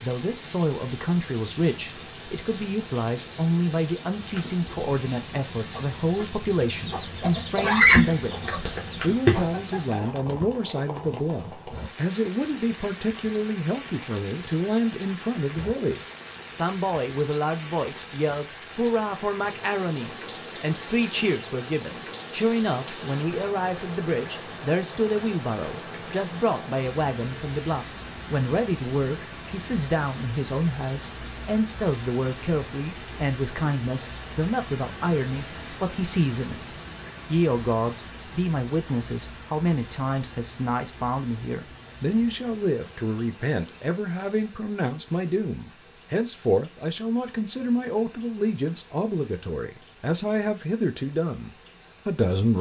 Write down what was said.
Though this soil of the country was rich, it could be utilized only by the unceasing coordinate efforts of a whole population, constrained and directed. We were hauled to land on the lower side of the bluff, as it wouldn't be particularly healthy for me to land in front of the village. Some boy with a large voice yelled, "Hurrah for Macaroni!" and 3 cheers were given. Sure enough, when we arrived at the bridge, there stood a wheelbarrow, just brought by a wagon from the bluffs. When ready to work, he sits down in his own house and tells the world carefully and with kindness, though not without irony, what he sees in it. Ye, O gods, be my witnesses, how many times has night found me here. Then you shall live to repent ever having pronounced my doom. Henceforth I shall not consider my oath of allegiance obligatory, as I have hitherto done. A dozen